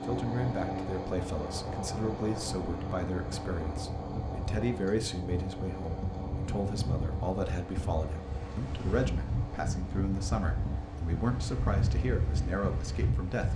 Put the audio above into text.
Children ran back to their playfellows, considerably sobered by their experience, and Teddy very soon made his way home and told his mother all that had befallen him. We went to the regiment, passing through in the summer, and we weren't surprised to hear of his narrow escape from death.